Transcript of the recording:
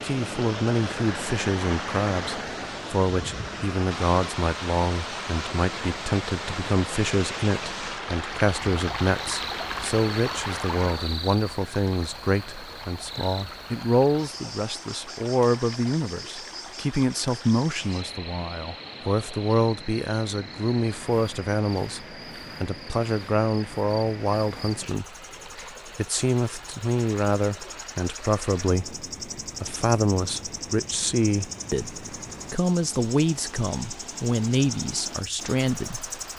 sea full of many-hued fishes and crabs, for which even the gods might long, and might be tempted to become fishers in it, and casters of nets. So rich is the world in wonderful things, great and small. It rolls the restless orb of the universe, keeping itself motionless the while. For if the world be as a gloomy forest of animals, and a pleasure ground for all wild huntsmen, it seemeth to me rather, and preferably, a fathomless, rich sea. Come as the waves come when navies are stranded,